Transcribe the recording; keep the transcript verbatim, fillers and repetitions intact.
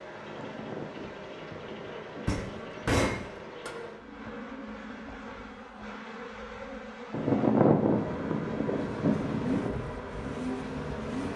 (no speech)